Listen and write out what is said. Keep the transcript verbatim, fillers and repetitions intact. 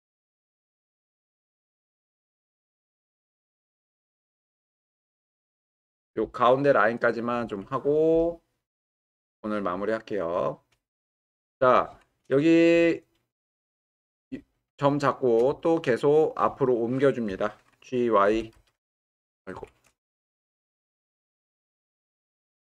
요 가운데 라인까지만 좀 하고 오늘 마무리할게요. 자, 여기 점 잡고 또 계속 앞으로 옮겨줍니다. 지 와이. 아이고.